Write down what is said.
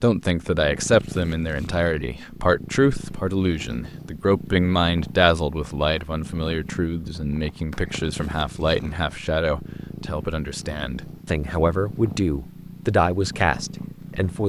Don't think that I accept them in their entirety. Part truth, part illusion. The groping mind dazzled with light of unfamiliar truths and making pictures from half light and half shadow to help it understand. Thing, however, would do. The die was cast, and for